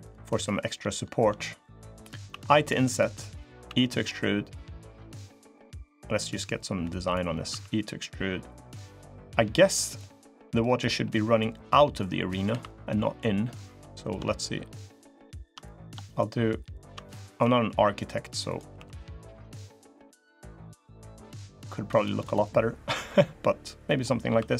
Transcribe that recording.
for some extra support. I to inset, E to extrude. Let's just get some design on this. E to extrude. I guess the water should be running out of the arena and not in. So let's see. I'm not an architect, so could probably look a lot better, but maybe something like this.